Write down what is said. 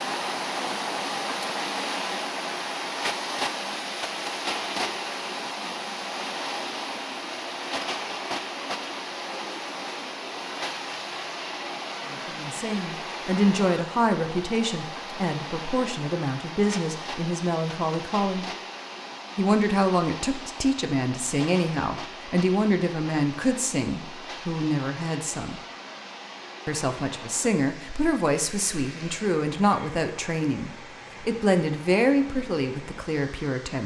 And enjoyed a high reputation and a proportionate amount of business in his melancholy calling. He wondered how long it took to teach a man to sing anyhow, and he wondered if a man could sing who never had sung. Herself much of a singer, but her voice was sweet and true and not without training. It blended very prettily with the clear, pure tenor.